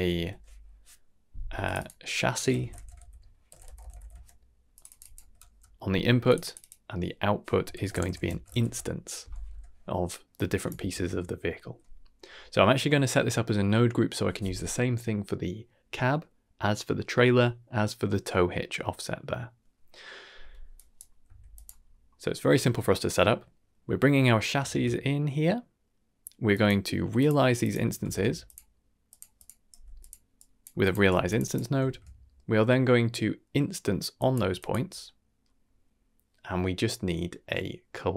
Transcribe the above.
a chassis on the input, and the output is going to be an instance of the different pieces of the vehicle. So I'm actually going to set this up as a node group so I can use the same thing for the cab as for the trailer, as for the tow hitch offset there. So it's very simple for us to set up. We're bringing our chassis in here. We're going to realize these instances with a realize instance node. We are then going to instance on those points, and we just need a